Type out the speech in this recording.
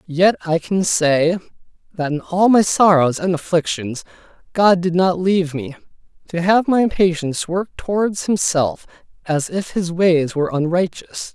Yet I can say that in all my sorrows and afflictions, God did not leave me. To have my impatience work towards himself, as if his ways were unrighteous.